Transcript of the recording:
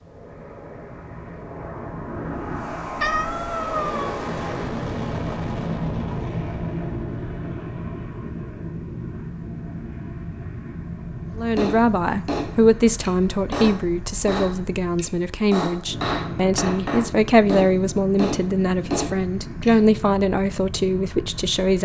Learned rabbi, who at this time taught Hebrew to several of the gownsmen of Cambridge. Antony, his vocabulary was more limited than that of his friend, could only find an oath or two with which to show his